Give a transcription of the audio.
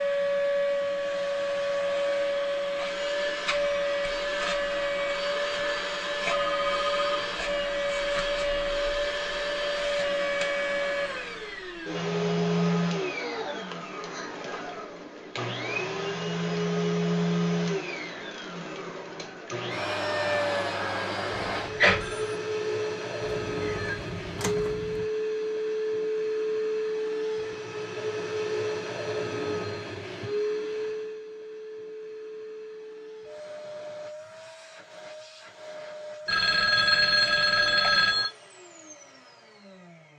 (no speech)